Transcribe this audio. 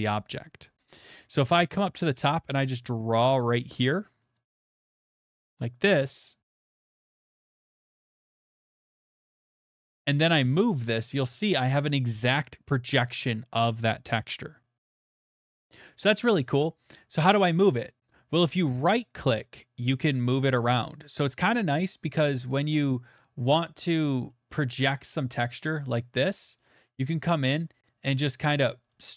the object. So if I come up to the top and I just draw right here, like this, and then I move this, you'll see I have an exact projection of that texture. So that's really cool. So how do I move it? Well, if you right click, you can move it around. So it's kind of nice because when you want to project some texture like this, you can come in and just kind of